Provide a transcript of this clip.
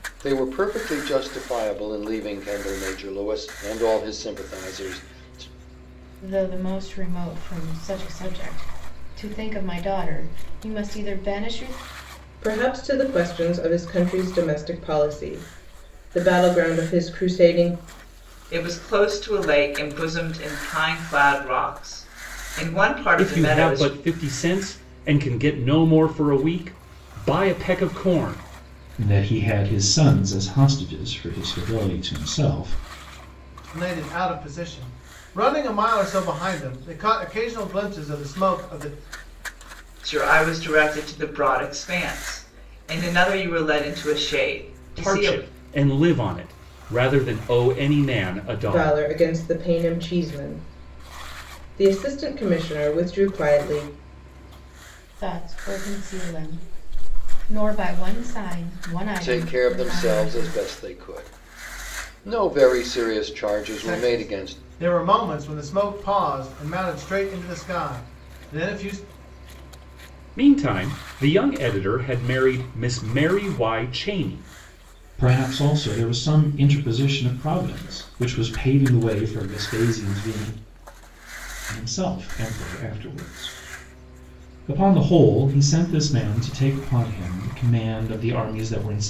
They were perfectly justifiable in leaving Kendall Major Lewis and all his sympathizers. Though the most remote from such a subject, to think of my daughter, you must either banish her... Perhaps to the questions of his country's domestic policy, the battleground of his crusading... It was close to a lake embosomed in pine-clad rocks. In one part of the meadow... If you have but 50 cents and can get no more for a week, buy a peck of corn. That he had his sons as hostages for his fidelity to himself. Landed out of position. Running a mile or so behind them, they caught occasional glimpses of the smoke of the... Your eye was directed to the broad expanse. In another you were led into a shade. Parch it and live on it, rather than owe any man a dollar. Valor against the Panem Cheeseman. The assistant commissioner withdrew quietly. Thoughts or conceal them, nor by one sign, one item... Take care of themselves as best they could. No very serious charges were made against... There were moments when the smoke paused and mounted straight into the sky. And then a few... Meantime, the young editor had married Miss Mary Y. Cheney. Perhaps also there was some interposition of Providence, which was paving the way for Vespasian's being himself emperor afterwards. Upon the whole, he sent this man to take upon him the command of the armies that were in